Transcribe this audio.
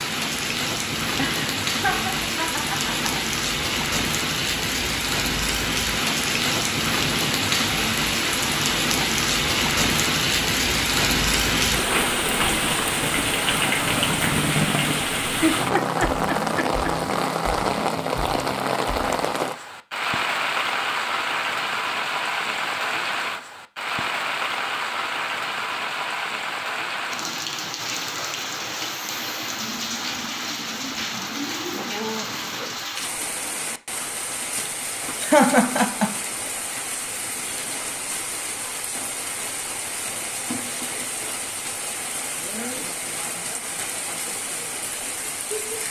(no speech)